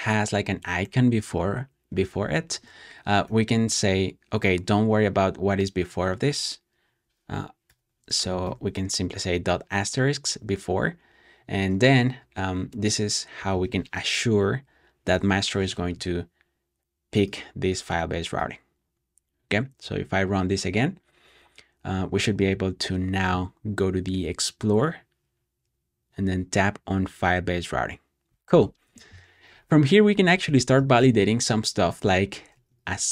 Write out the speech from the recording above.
has like an icon before it, we can say, okay, don't worry about what is before of this. So we can simply say dot asterisk before, and then this is how we can assure that Maestro is going to pick this file-based routing. Okay, so if I run this again, we should be able to now go to the Explorer and then tap on file-based routing. Cool. From here, we can actually start validating some stuff like